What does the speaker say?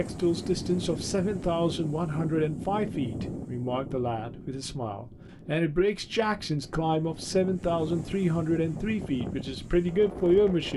Exto's distance of 7,105 feet, remarked the lad with a smile. And it breaks Jackson's climb of 7,303 feet, which is pretty good for your machine.